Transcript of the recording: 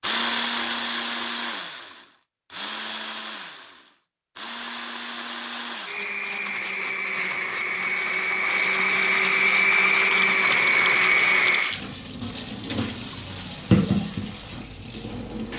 (no speech)